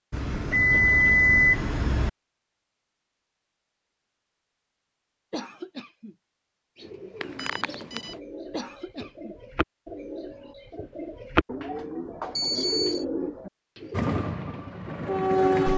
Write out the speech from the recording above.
(no speech)